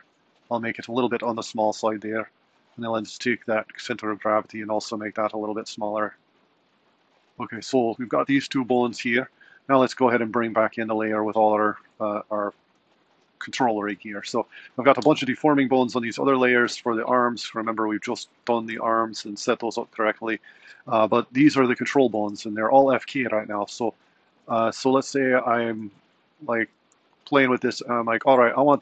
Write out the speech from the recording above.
I'll make it a little bit on the small side there. And then let's take that center of gravity and also make that a little bit smaller. Okay, so we've got these two bones here. Now let's go ahead and bring back in the layer with all our control rig here. So I've got a bunch of deforming bones on these other layers for the arms. Remember, we've just done the arms and set those up correctly. But these are the control bones, and they're all FK right now. So let's say I'm like playing with this, and I'm like, all right, I want